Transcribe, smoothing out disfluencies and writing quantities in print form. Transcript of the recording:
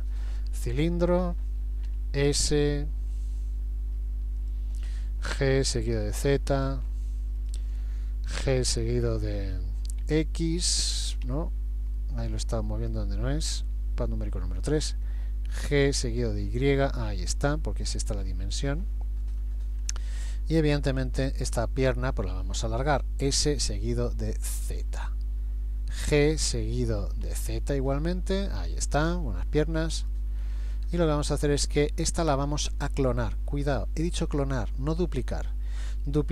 cilindro, S, G seguido de Z, G seguido de X, ¿no? Ahí lo estaba moviendo donde no es, pad numérico número 3, G seguido de Y, ahí está, porque es esta la dimensión. Y evidentemente esta pierna pues la vamos a alargar, S seguido de Z, G seguido de Z igualmente, ahí está, unas piernas. Y lo que vamos a hacer es que esta la vamos a clonar. Cuidado, he dicho clonar, no duplicar.